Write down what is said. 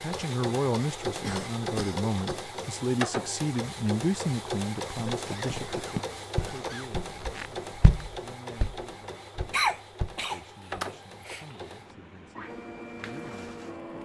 Catching her royal mistress in an unguarded moment, this lady succeeded in inducing the queen to promise the bishop the truth.